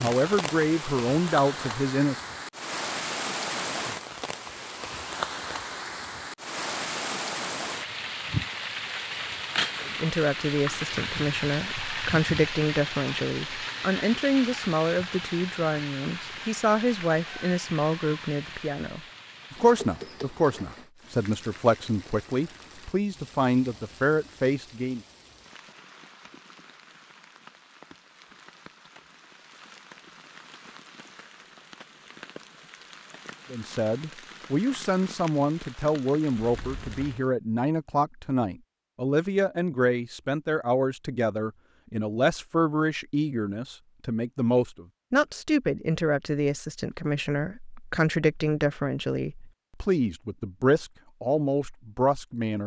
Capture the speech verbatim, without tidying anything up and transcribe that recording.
however grave her own doubts of his innocence. Interrupted the Assistant Commissioner, contradicting deferentially. On entering the smaller of the two drawing rooms, he saw his wife in a small group near the piano. Of course not, of course not, said Mister Flexen quickly, pleased to find that the ferret-faced game... and said, will you send someone to tell William Roper to be here at nine o'clock tonight? Olivia and Gray spent their hours together in a less feverish eagerness to make the most of. Not stupid, interrupted the Assistant Commissioner, contradicting deferentially. Pleased with the brisk, almost brusque manner